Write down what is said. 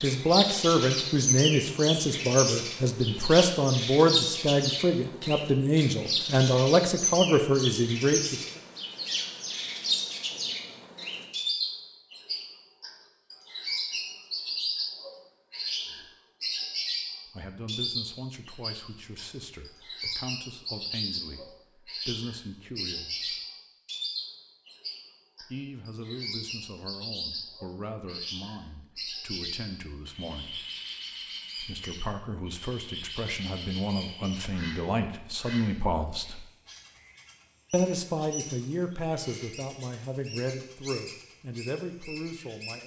His black servant, whose name is Francis Barber, has been pressed on board the Stag frigate, Captain Angel, and our lexicographer is in great distress. I have done business once or twice with your sister, the Countess of Ainsley. Business in curios. Eve has a little business of her own, or rather mine, to attend to this morning. Mr. Parker, whose first expression had been one of unfeigned delight, suddenly paused. Satisfied if a year passes without my having read it through, and at every perusal my